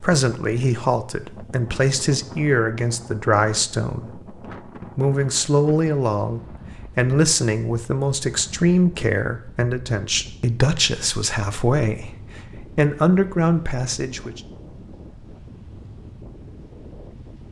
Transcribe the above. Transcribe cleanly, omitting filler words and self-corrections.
Presently he halted and placed his ear against the dry stone, moving slowly along and listening with the most extreme care and attention. The Duchess was halfway, an underground passage which